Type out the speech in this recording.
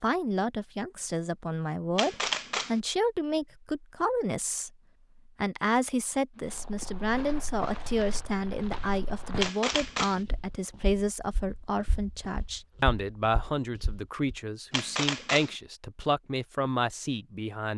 fine lot of youngsters, upon my word, and sure to make good colonists." And as he said this, Mr. Brandon saw a tear stand in the eye of the devoted aunt at his praises of her orphan charge. Surrounded by hundreds of the creatures who seemed anxious to pluck me from my seat behind